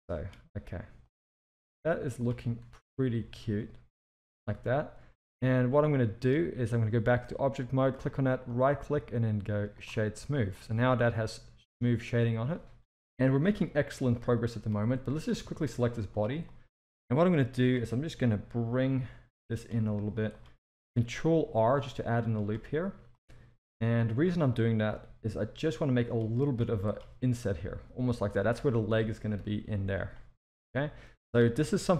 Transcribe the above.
So, okay. That is looking pretty cute like that. And what I'm going to do is I'm going to go back to object mode, click on that, right click, and then go shade smooth. So now that has smooth shading on it. And we're making excellent progress at the moment, but let's just quickly select this body. And what I'm going to do is I'm just going to bring this in a little bit. Control R just to add in a loop here. And the reason I'm doing that is I just want to make a little bit of an inset here, almost like that. That's where the leg is going to be in there. Okay. So this is something